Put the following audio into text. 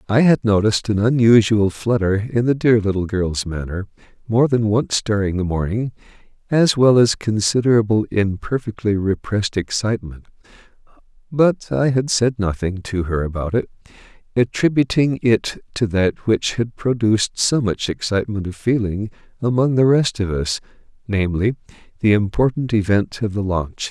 I had noticed an unusual flutter in the dear little girl's manner more than once during the morning, as well as considerable imperfectly repressed excitement. But I had said nothing to her about it, attributing it to that which had produced so much excitement of feeling among the rest of us, namely, the important event of the launch.